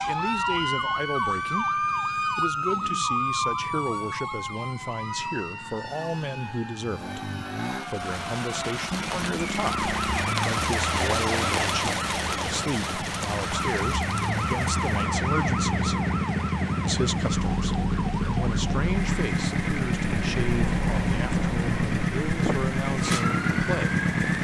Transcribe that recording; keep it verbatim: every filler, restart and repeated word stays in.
In these days of idol breaking, it is good to see such hero worship as one finds here for all men who deserve it, whether in humble station or near the top, benches, water, bench, sleep while upstairs against the night's emergencies. It's his customs. When a strange face appears to be shaved on the afternoon when the girls are announcing the play,